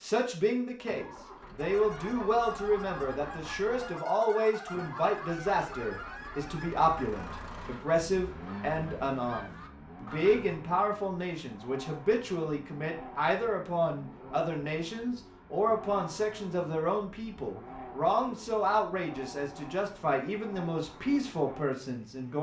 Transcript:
Such being the case, they will do well to remember that the surest of all ways to invite disaster is to be opulent, aggressive, and unarmed. Big and powerful nations which habitually commit either upon other nations or upon sections of their own people wrongs so outrageous as to justify even the most peaceful persons in going